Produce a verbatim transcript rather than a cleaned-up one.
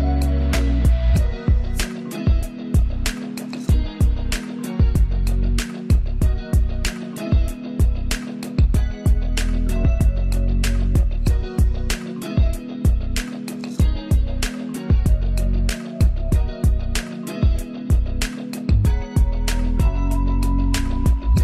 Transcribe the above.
(no speech)